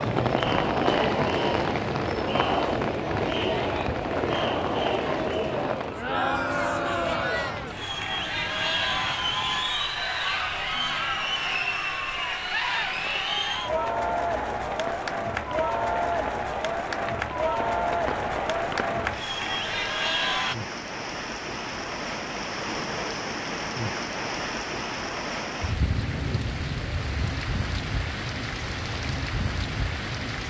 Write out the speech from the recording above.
(no speech)